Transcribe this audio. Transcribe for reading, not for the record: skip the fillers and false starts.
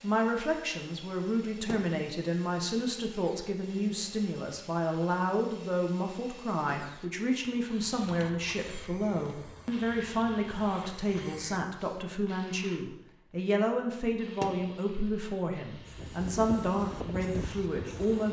My reflections were rudely terminated and my sinister thoughts given new stimulus by a loud, though muffled cry which reached me from somewhere in the ship below. On a very finely carved table sat Dr. Fu Manchu, a yellow and faded volume open before him, and some dark red fluid almost